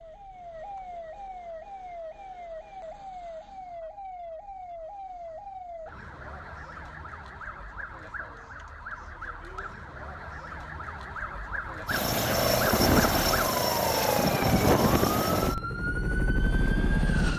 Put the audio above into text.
(no speech)